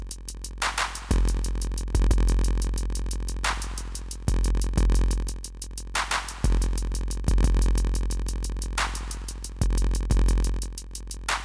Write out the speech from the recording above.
(no speech)